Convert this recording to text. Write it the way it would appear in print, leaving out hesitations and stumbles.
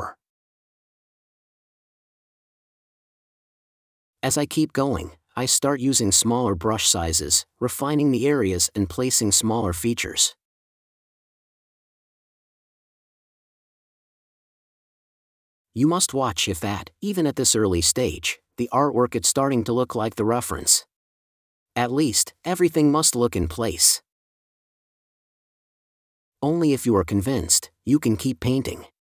As I keep going, I start using smaller brush sizes, refining the areas and placing smaller features. You must watch if even at this early stage, the artwork is starting to look like the reference. At least, everything must look in place. Only if you are convinced, you can keep painting.